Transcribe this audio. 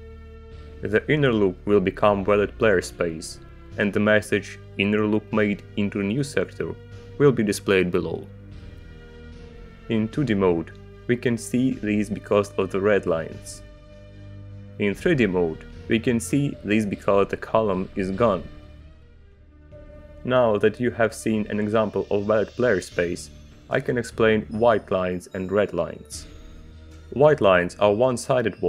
The inner loop will become valid player space, and the message "inner loop made into new sector" will be displayed below. In 2D mode, we can see these because of the red lines. In 3D mode, we can see this because the column is gone. Now that you have seen an example of valid player space, I can explain white lines and red lines. White lines are one-sided